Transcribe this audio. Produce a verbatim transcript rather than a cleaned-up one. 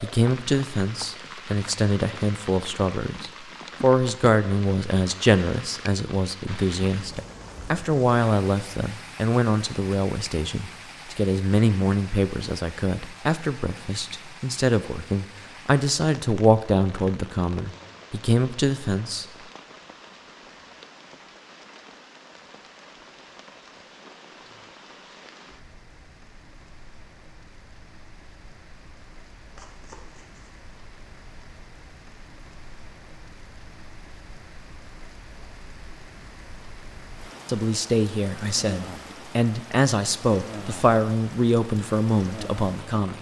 He came up to the fence and extended a handful of strawberries, for his gardening was as generous as it was enthusiastic. After a while I left them and went on to the railway station to get as many morning papers as I could. After breakfast, instead of working, I decided to walk down toward the common. He came up to the fence stay here, I said, and as I spoke, the firing reopened for a moment upon the common.